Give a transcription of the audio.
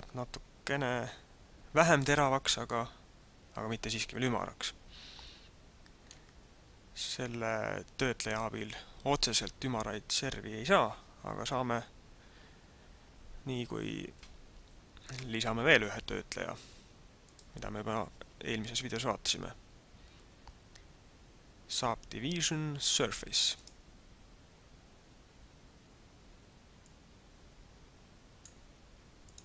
natukene vähem teravaks, aga mitte siiski veel ümaraks. Selle töötleja abil otseselt ümaraid servi ei saa, aga saame nii, kui lisame veel ühe töötleja, mida me juba eelmises videos vaatasime. Subdivision Surface.